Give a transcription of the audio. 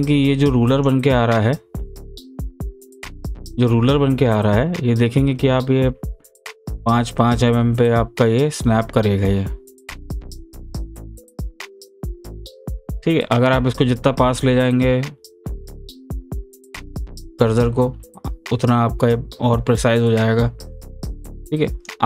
कि ये जो रूलर बन के आ रहा है, ये देखेंगे कि आप ये 5-5 mm पे आपका ये स्नैप करेगा ये, ठीक है। अगर आप इसको जितना पास ले जाएंगे कर्सर को, उतना आपका और प्रिसाइज हो जाएगा, ठीक है।